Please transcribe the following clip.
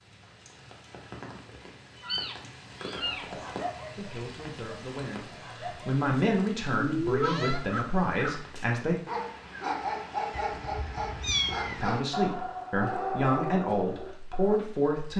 The hill to observe the winner. When my men returned, bringing with them a prize, as they found asleep, young and old, poured forth to